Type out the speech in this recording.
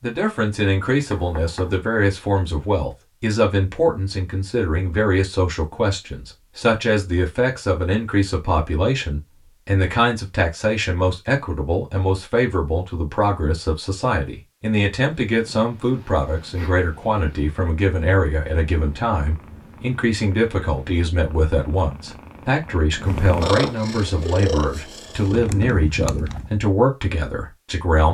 The difference in increasableness of the various forms of wealth is of importance in considering various social questions, such as the effects of an increase of population and the kinds of taxation most equitable and most favorable to the progress of society. In the attempt to get some food products in greater quantity from a given area at a given time, increasing difficulty is met with at once. Factories compel great numbers of laborers to live near each other and to work together. Realm